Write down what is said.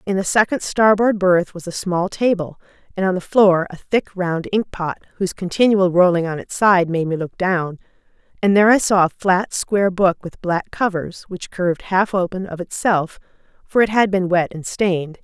In the second starboard berth was a small table, and on the floor a thick round ink pot, whose continual rolling on its side made me look down, and there I saw a flat square book with black covers, which curved half open of itself, for it had been wet and stained,